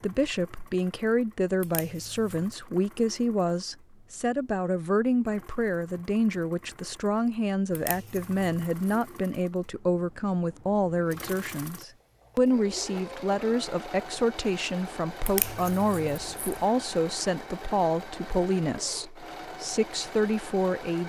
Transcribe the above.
The bishop, being carried thither by his servants, weak as he was, set about averting by prayer the danger which the strong hands of active men had not been able to overcome with all their exertions. Edwin received letters of exhortation from Pope Honorius, who also sent the pall to Paulinus. 634 AD.